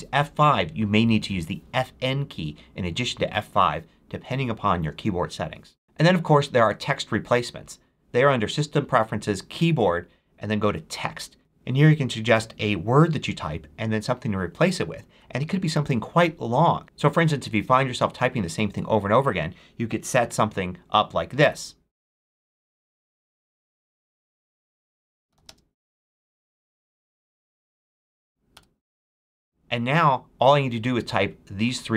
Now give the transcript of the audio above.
F5, you may need to use the FN key in addition to F5 depending upon your keyboard settings. And then of course there are text replacements. They are under System Preferences, Keyboard, and then go to Text. And here you can suggest a word that you type and then something to replace it with. And it could be something quite long. So for instance, if you find yourself typing the same thing over and over again, you could set something up like this. And now all I need to do is type these three